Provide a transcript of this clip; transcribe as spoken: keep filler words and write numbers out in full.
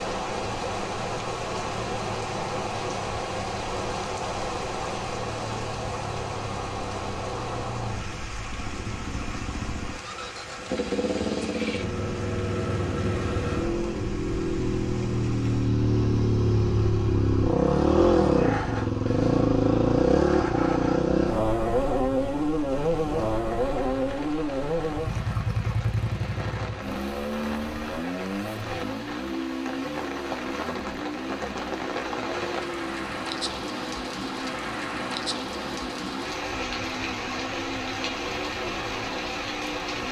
(no speech)